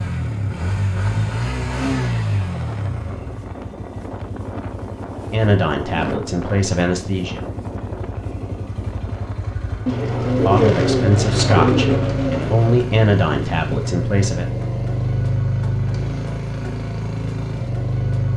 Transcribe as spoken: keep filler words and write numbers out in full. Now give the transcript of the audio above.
Anodyne tablets in place of anesthesia. A bottle of expensive scotch, and only anodyne tablets in place of it.